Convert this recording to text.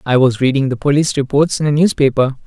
I was reading the police reports in a newspaper.